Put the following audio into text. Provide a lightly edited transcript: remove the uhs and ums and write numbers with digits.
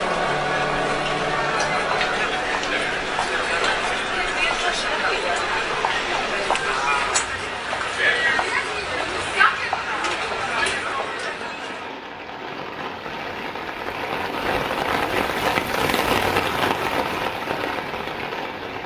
(no speech)